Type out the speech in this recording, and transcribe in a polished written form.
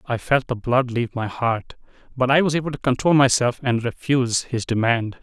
I felt the blood leave my heart, but I was able to control myself and refuse his demand.